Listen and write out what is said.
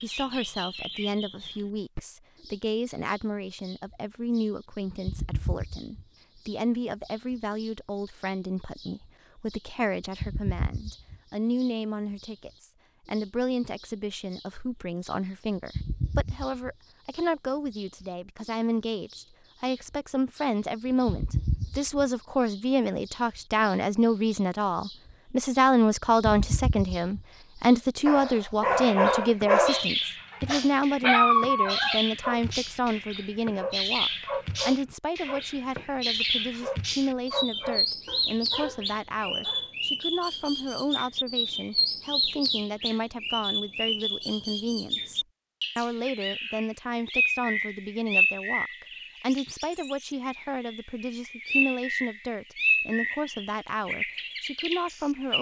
He saw herself at the end of a few weeks, the gaze and admiration of every new acquaintance at Fullerton, the envy of every valued old friend in Putney, with a carriage at her command, a new name on her tickets, and a brilliant exhibition of hoop rings on her finger. But, however, I cannot go with you today because I am engaged. I expect some friends every moment. This was, of course, vehemently talked down as no reason at all. Mrs. Allen was called on to second him, and the 2 others walked in to give their assistance. It was now but an hour later than the time fixed on for the beginning of their walk, and in spite of what she had heard of the prodigious accumulation of dirt in the course of that hour, she could not from her own observation help thinking that they might have gone with very little inconvenience. An hour later than the time fixed on for the beginning of their walk, and in spite of what she had heard of the prodigious accumulation of dirt in the course of that hour, she could not from her own